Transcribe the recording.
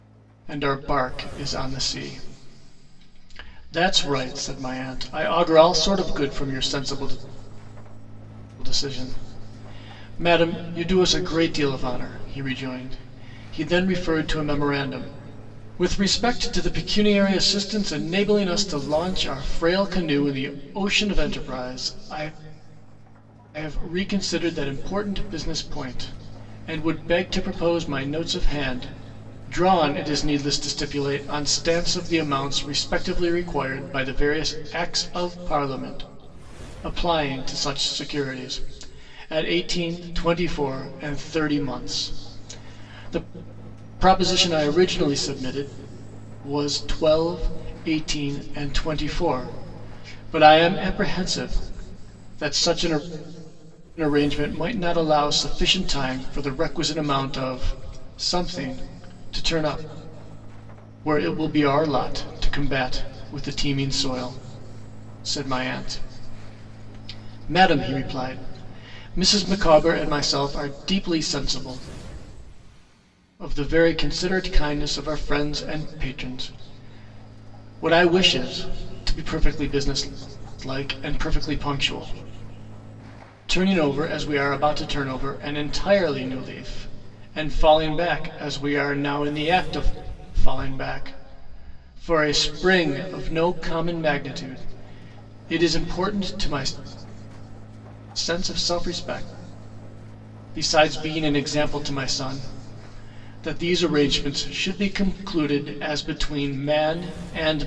and our bark is on the sea." "That's right," said my aunt. "I augur all sort of good from your sensible decision." "Madam, you do us a great deal of honor," he rejoined. He then referred to a memorandum. "With respect to the pecuniary assistance enabling us to launch our frail canoe in the ocean of enterprise, I have reconsidered that important business point, and would beg to propose my notes of hand, drawn, it is needless to stipulate, on stamps of the amounts respectively required by the various Acts of Parliament applying to such securities, at 18, 24, and 30 months. The proposition I originally submitted was 12, 18, and 24, but I am apprehensive that such an arrangement might not allow sufficient time for the requisite amount of something to turn up, where it will be our lot to combat with the teeming soil," said my aunt. "Madam," he replied, "Mrs. Micawber and myself are deeply sensible of the very considerate kindness of our friends and patrons. What I wish is to be perfectly business-like and perfectly punctual. Turning over, as we are about to turn over, an entirely new leaf, and falling back, as we are now in the act of falling back, for a spring of no common magnitude, it is important to my sense of self-respect, besides being an example to my son, that these arrangements should be concluded as between man and